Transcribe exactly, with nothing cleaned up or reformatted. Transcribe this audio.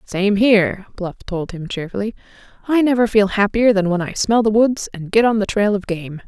"Same here," Bluff told him cheerfully. "I never feel happier than when I smell the woods and get on the trail of game."